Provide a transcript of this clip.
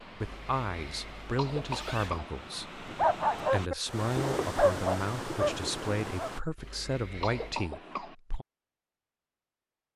with eyes brilliant as carbuncles, and a smile upon the mouth which displayed a perfect set of white teeth.